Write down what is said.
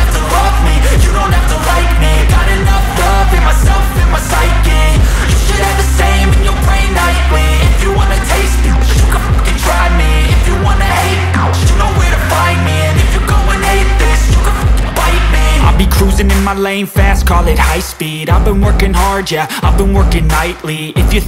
have to love me, you don't have to like me. Got enough love in myself, in my psyche. You should have the same in your brain nightly. If you wanna taste me, you can fucking try me. If you wanna hate, you know where to find me. And if you go and hate this, you can fucking bite me. I'll be cruising in my lane fast, call it high speed. I've been working hard, yeah, I've been working nightly. If you